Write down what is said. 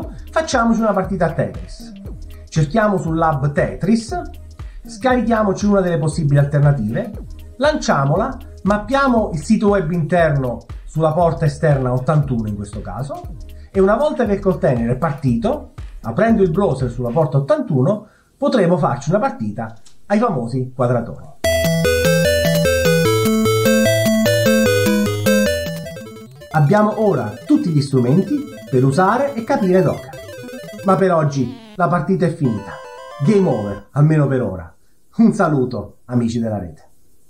Facciamoci una partita a Tetris. Cerchiamo sull'hub Tetris, scarichiamoci una delle possibili alternative, lanciamola, mappiamo il sito web interno sulla porta esterna 81 in questo caso, e una volta che il container è partito, aprendo il browser sulla porta 81, potremo farci una partita ai famosi quadratoni. Abbiamo ora tutti gli strumenti per usare e capire Docker. Ma per oggi la partita è finita. Game over, almeno per ora. Un saluto, amici della rete.